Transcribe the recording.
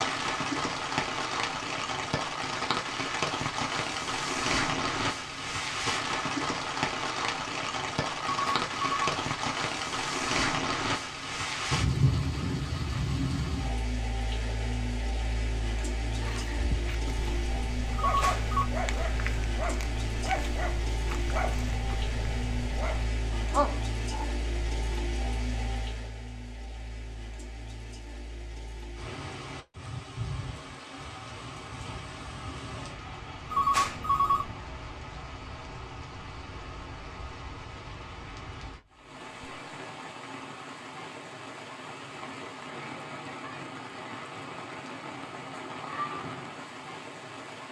(no speech)